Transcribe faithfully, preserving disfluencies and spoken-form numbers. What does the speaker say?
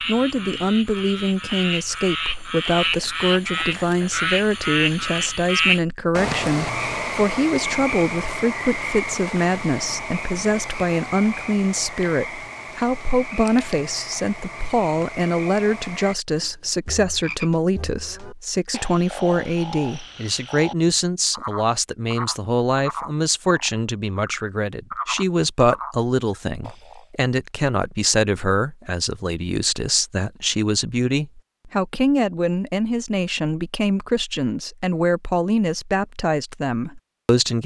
Nor did the unbelieving king escape without the scourge of divine severity in chastisement and correction, for he was troubled with frequent fits of madness, and possessed by an unclean spirit. How Pope Boniface sent the Paul and a letter to Justus, successor to Mellitus, six twenty-four A D. It is a great nuisance, a loss that maims the whole life, a misfortune to be much regretted. She was but a little thing, and it cannot be said of her, as of Lady Eustace, that she was a beauty. How King Edwin and his nation became Christians, and where Paulinus baptized them.